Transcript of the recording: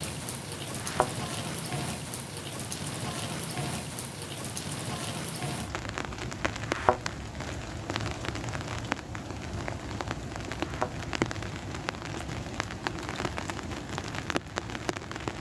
(no speech)